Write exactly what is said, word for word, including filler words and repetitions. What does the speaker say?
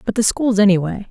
but the schools anyway.